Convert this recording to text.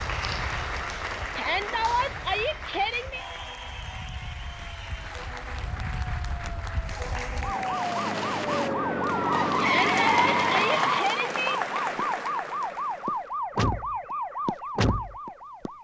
$10? Are you kidding me?